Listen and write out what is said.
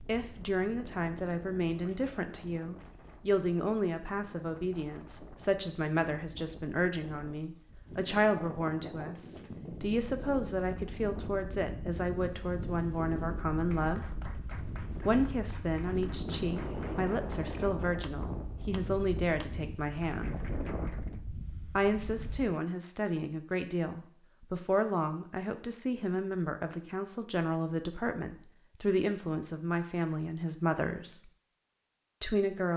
If, during the time that I remained indifferent to you, yielding only a passive obedience, such as my mother has just been urging on me, a child were born to us, do you suppose that I could feel towards it as I would towards one born of our common love? One kiss, then, on each cheek, my lips are still virginal, he has only dared to take my hand. I insist, too, on his studying a great deal. Before long, I hope to see him a member of the Council General of the Department, through the influence of my family and his mother's. Between a girl